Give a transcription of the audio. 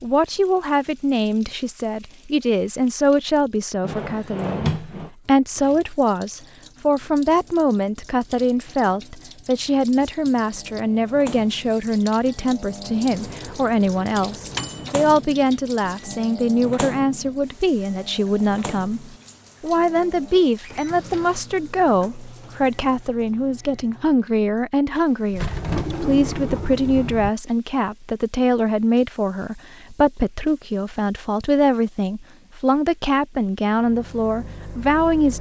"What you will have it named," she said, "it is, and so it shall be so for Catherine." And so it was, for from that moment Catherine felt that she had met her master and never again showed her naughty tempers to him or any one else. They all began to laugh, saying they knew what her answer would be, and that she would not come. "Why then the beef, and let the mustard go," cried Catherine, who was getting hungrier and hungrier, pleased with the pretty new dress and cap that the tailor had made for her; but Petruchio found fault with everything, flung the cap and gown on the floor, vowing his